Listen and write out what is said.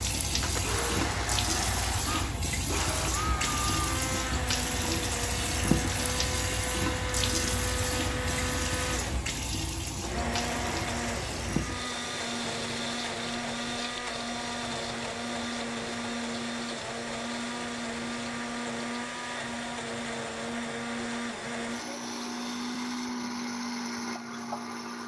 (no speech)